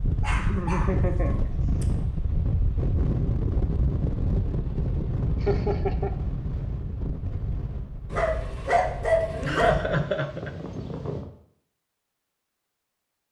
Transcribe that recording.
(no speech)